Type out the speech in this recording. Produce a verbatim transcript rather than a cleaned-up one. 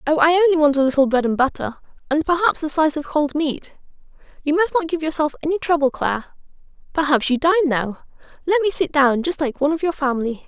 Oh, I only want a little bread and butter, and perhaps a slice of cold meat. You must not give yourself any trouble, Claire. Perhaps you dine now. Let me sit down just like one of your family.